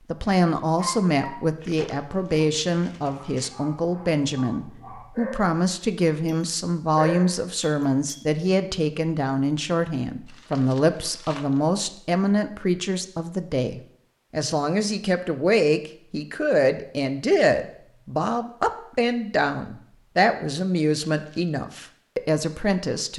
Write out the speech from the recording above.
The plan also met with the approbation of his uncle Benjamin, who promised to give him some volumes of sermons that he had taken down in shorthand from the lips of the most eminent preachers of the day. As long as he kept awake, he could, and did, bob up and down. That was amusement enough. As apprenticed